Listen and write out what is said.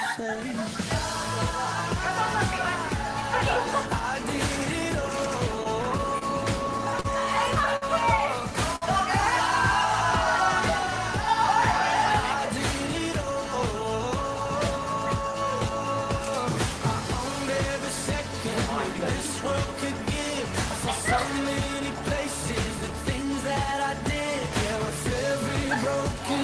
(no speech)